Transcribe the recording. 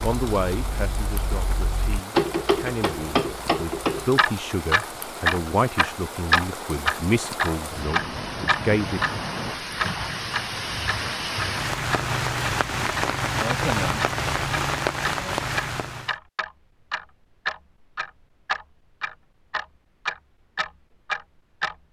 On the way, passengers dropped the tea canyon water with silky sugar and a whitish-looking liquid mystical milk which gave it.